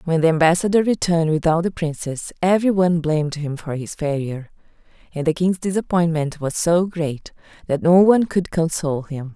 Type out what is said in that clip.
When the ambassador returned without the princess, everyone blamed him for his failure, and the king's disappointment was so great that no one could console him.